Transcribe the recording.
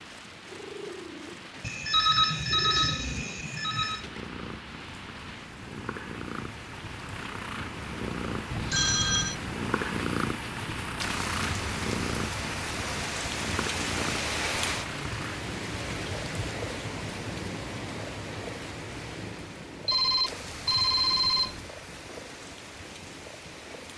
(no speech)